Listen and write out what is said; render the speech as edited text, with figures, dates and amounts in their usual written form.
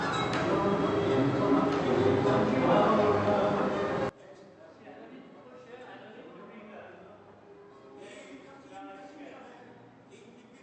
(no speech)